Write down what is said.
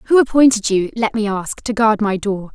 Who appointed you, let me ask, to guard my door?